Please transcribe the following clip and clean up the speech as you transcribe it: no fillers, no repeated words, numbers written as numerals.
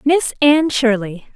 Miss Anne Shirley.